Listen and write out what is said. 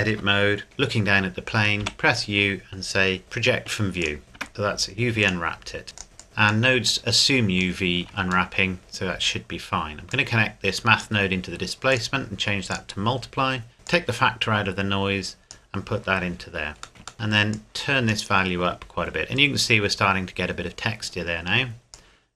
edit mode, looking down at the plane, press U and say project from view. So that's UV unwrapped it. And nodes assume UV unwrapping, so that should be fine. I'm going to connect this math node into the displacement and change that to multiply. Take the factor out of the noise and put that into there. And then turn this value up quite a bit. And you can see we're starting to get a bit of texture there now.